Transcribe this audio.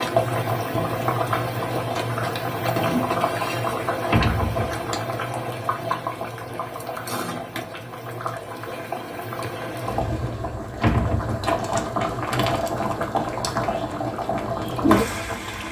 (no speech)